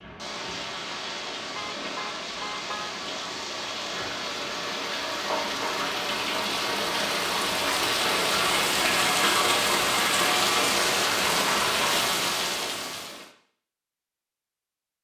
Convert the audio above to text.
(no speech)